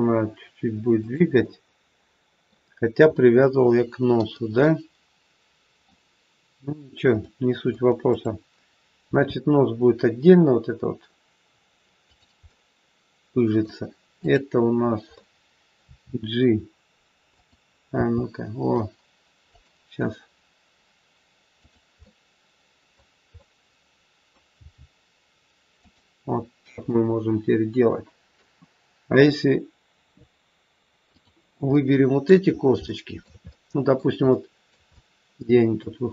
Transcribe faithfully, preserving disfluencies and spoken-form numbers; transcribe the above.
чуть-чуть будет двигать. Хотя привязывал я к носу, да? Ну ничего, не суть вопроса. Значит, нос будет отдельно, вот это вот пыжится. Это у нас G. А ну-ка, о, сейчас. Вот так мы можем теперь делать. А если выберем вот эти косточки, ну допустим, вот где они тут выходят.